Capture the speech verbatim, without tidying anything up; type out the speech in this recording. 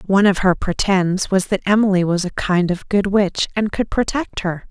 One of her pretends was that Emily was a kind of good witch and could protect her.